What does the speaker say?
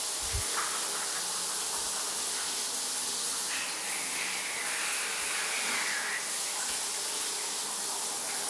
(no speech)